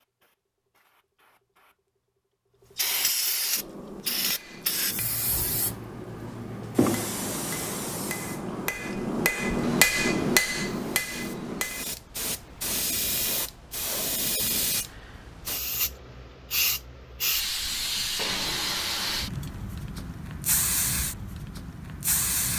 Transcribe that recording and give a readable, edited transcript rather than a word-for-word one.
(no speech)